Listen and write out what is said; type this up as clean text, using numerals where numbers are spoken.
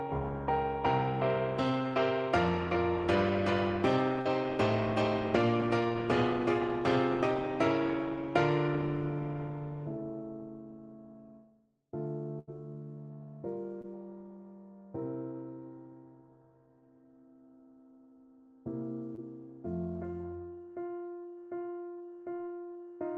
(no speech)